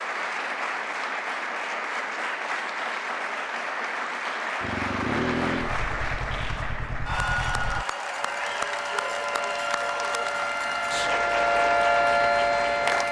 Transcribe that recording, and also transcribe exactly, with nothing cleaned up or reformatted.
(no speech)